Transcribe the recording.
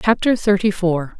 Chapter 34.